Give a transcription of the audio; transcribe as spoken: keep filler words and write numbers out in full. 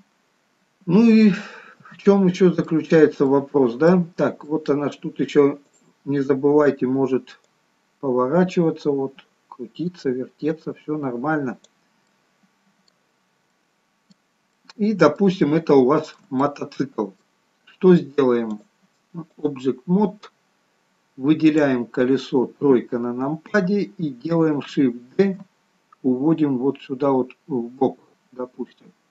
Ну и в чем еще заключается вопрос, да? Так, вот она тут еще, не забывайте, может поворачиваться, вот, крутиться, вертеться, все нормально. И, допустим, это у вас мотоцикл. Что сделаем? Object Mode. Выделяем колесо тройка на нампаде и делаем Shift D. Уводим вот сюда вот в бок, допустим.